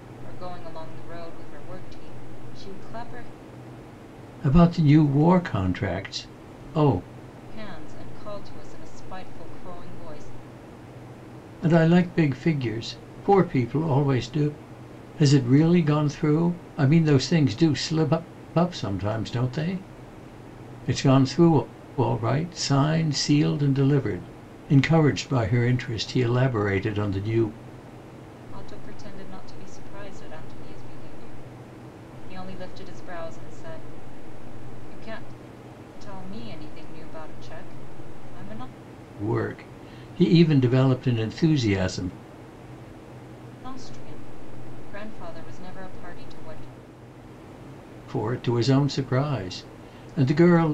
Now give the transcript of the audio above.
or going along the road with her work team, she would clap her about the new war contracts. Oh. Hands and call to us in a spiteful, crowing voice. And I like big figures. Poor people always do. Has it really gone through? I mean, those things do slip up sometimes, don't they? It's gone through all right, signed, sealed, and delivered. Encouraged by her interest, he elaborated on the new. Otto pretended not to be surprised at Antonia's behavior. He only lifted his brows and said, "You can't tell me anything new about a check. I'm an work." He even developed an enthusiasm. Austrian. Grandfather was never a party to what for it, to his own surprise. And the girl